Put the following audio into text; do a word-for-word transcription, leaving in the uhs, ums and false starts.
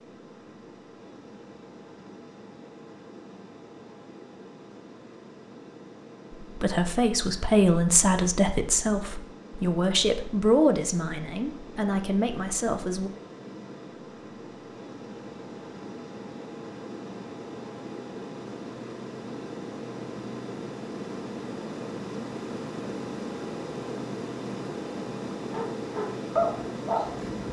But her face was pale and sad as death itself. Your worship, Broad is my name, and I can make myself as well.